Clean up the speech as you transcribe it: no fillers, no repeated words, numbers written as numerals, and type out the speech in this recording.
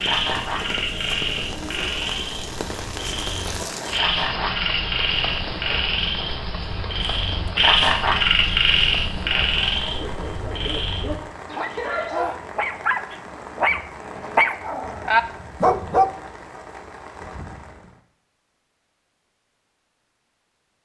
(no speech)